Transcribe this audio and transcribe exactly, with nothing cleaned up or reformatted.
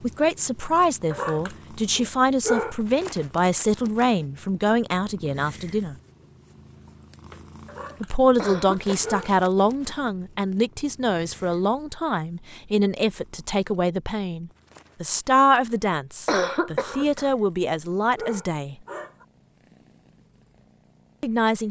With great surprise, therefore, did she find herself prevented by a settled rein from going out again after dinner. The poor little donkey stuck out a long tongue and licked his nose for a long time in an effort to take away the pain. The star of the dance, the theatre will be as light as day. Recognizing